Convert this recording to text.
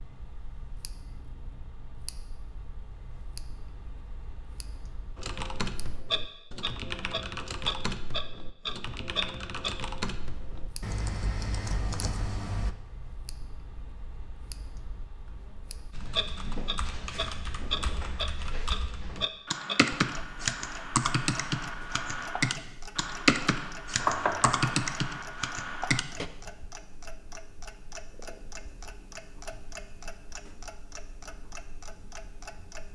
(no speech)